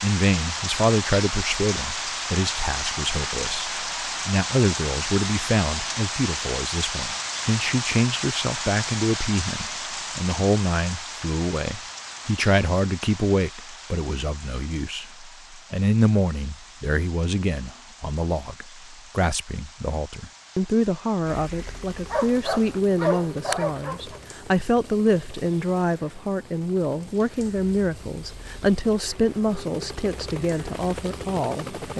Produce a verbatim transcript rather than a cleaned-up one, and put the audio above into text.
In vain, his father tried to persuade him that his task was hopeless. Now other girls were to be found as beautiful as this one, and she changed herself back into a peahen, and the whole nine flew away. He tried hard to keep awake, but it was of no use. And in the morning, there he was again, on the log, grasping the halter. And through the horror of it, like a clear sweet wind among the stars, I felt the lift and drive of heart and will working their miracles, until spent muscles tensed again to offer all